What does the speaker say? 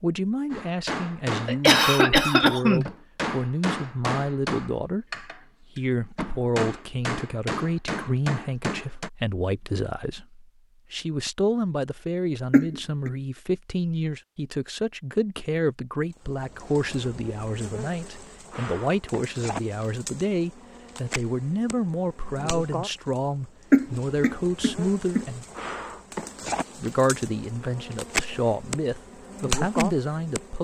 Would you mind asking as you go through the world for news of my little daughter? Here, poor old King took out a great green handkerchief and wiped his eyes. She was stolen by the fairies on Midsummer Eve 15 years. He took such good care of the great black horses of the hours of the night and the white horses of the hours of the day that they were never more proud and strong, nor their coats smoother. And regard to the invention of the Shaw myth of having designed a